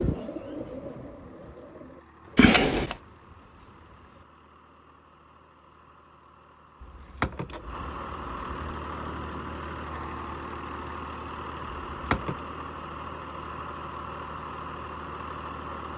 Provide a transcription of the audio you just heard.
(no speech)